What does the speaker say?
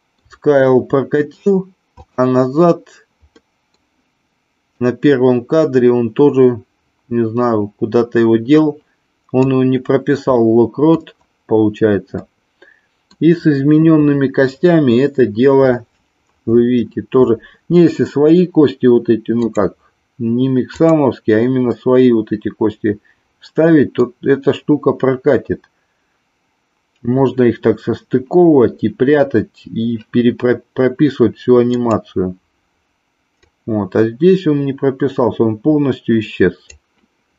Скайл прокатил, а назад на первом кадре он тоже, не знаю, куда-то его дел. Он его не прописал в локрот, получается. И с измененными костями это дело, вы видите, тоже. Не если свои кости вот эти, ну как, не миксамовские, а именно свои вот эти кости ставить, то эта штука прокатит. Можно их так состыковывать и прятать, и прописывать всю анимацию. Вот. А здесь он не прописался, он полностью исчез.